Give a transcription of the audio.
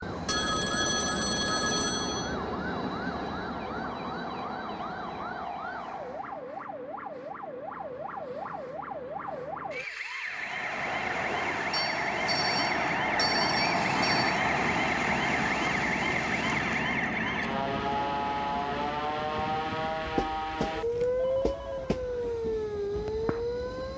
(no speech)